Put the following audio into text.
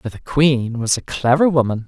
But the queen was a clever woman,